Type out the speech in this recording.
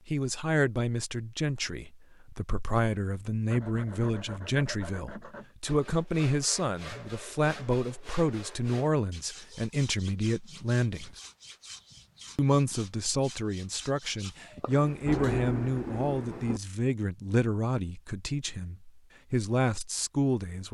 He was hired by Mr. Gentry, the proprietor of the neighboring village of Gentryville, to accompany his son with a flatboat of produce to New Orleans and intermediate landings. 2 months of desultory instruction, young Abraham knew all that these vagrant literati could teach him. His last school days